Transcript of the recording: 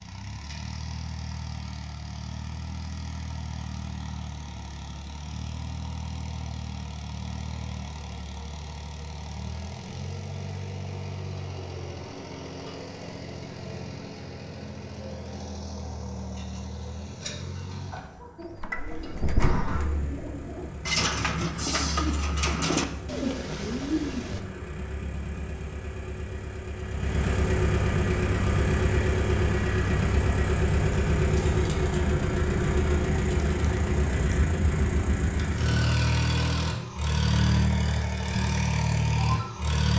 (no speech)